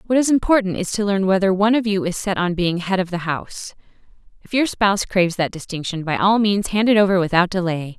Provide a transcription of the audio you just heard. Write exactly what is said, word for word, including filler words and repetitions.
What is important is to learn whether one of you is set on being head of the house. If your spouse craves that distinction, by all means hand it over without delay.